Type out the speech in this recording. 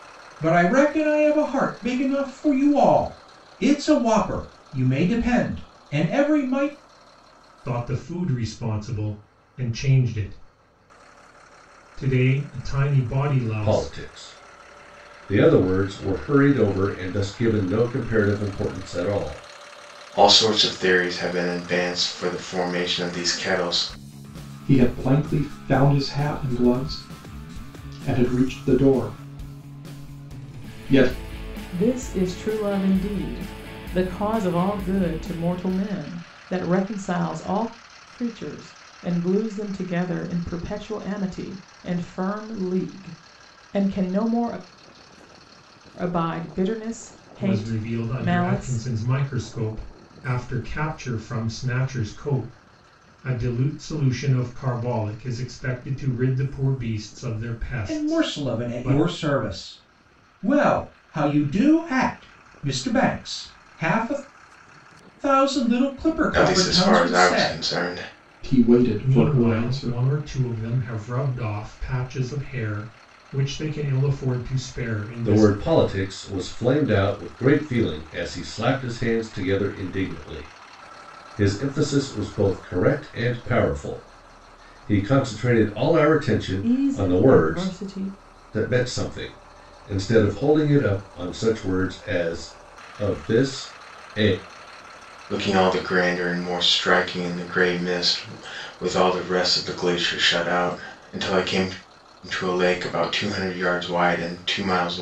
But I reckon I have a heart big enough for you all. It's a whopper, you may depend, and every mite..." Thought the food responsible and changed it. Today, a tiny body louse. Politics. The other words were hurried over and thus given no comparative importance at all. All sorts of theories have been advanced for the formation of these kettles. He had blankly found his hat and gloves, and had reached the door. Yet, "This is true love indeed, the cause of all good to mortal men, that reconciles all creatures, and glues them together in perpetual amity and firm league, and can no more abide bitterness, hate, was revealed under malice." Atkinson's microscope after capture from Snatcher's coat. A dilute solution of carbolic is expected to rid the poor beasts of their pests. "And morsel of it at your service. Well, how you do act, Mr. Banks. 1,000 little clipper copper tons as far as I was concerned." He waited for an answer. One or two of them have rubbed off patches of hair, which they can ill afford to spare. The word politics was flamed out with great feeling as he slapped his hands together indignantly. His emphasis was both correct and powerful. He concentrated all our attention on the words that meant something, instead of holding it up on such words as, "of this, a." Looking all the grander and more striking in the gray mist, with all the rest of the glacier shut out, until I came to a lake about 200 yards wide and 2 miles long.